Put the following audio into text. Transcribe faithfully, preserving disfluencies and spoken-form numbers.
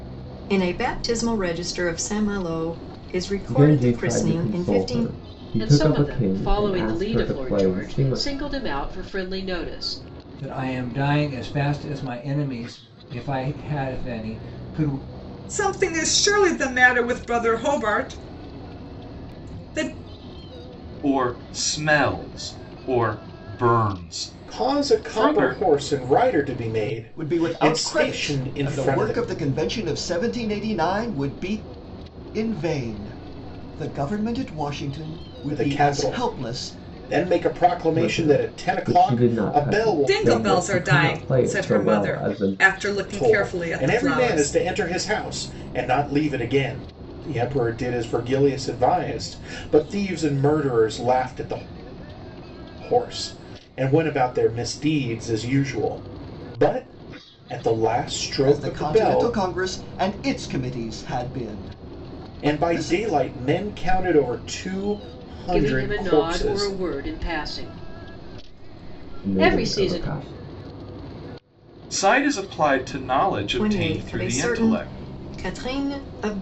In a baptismal register of Saint-Malo is recorded the christening in fifteen... And some of them, following the lead of Lord George, singled him out for friendly notice. That I am dying as fast as my enemies, if I had, if any, could... Something is surely the matter with Brother Hobart. That... Or smells, or burns. Cause a copper horse and rider to be made would be without stationed in and front the work of, of the Convention of seventeen eighty-nine would be in vain. The government at Washington would be as helpless. Then make a proclamation that at ten o'clock a bell will... Dingle bells are dying, said her mother, after looking carefully at the flowers. And every man is to enter his house and not leave it again. The emperor did as Vergilius advised, but thieves and murderers laughed at the horse and went about their misdeeds as usual. But at the last stroke of the bell... As the Continental Congress and its committees had been. And by this daylight, men counted over two hundred giving him a corpses. Nod or a word in passing. Every season... Sight is applied to knowledge obtained through the intellect. Catherine of